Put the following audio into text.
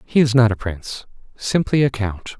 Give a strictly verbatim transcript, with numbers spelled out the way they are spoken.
He is not a prince, simply a count.